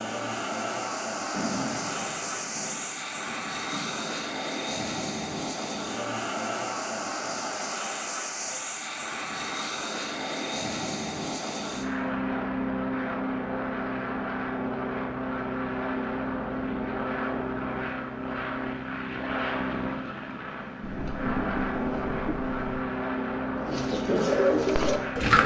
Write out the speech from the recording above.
(no speech)